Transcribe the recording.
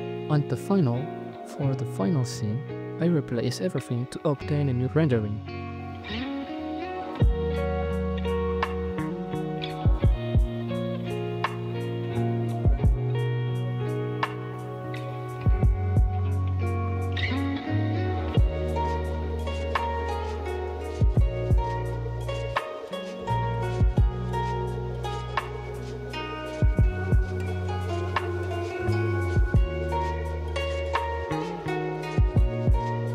For the final scene, I replace everything to obtain a new rendering.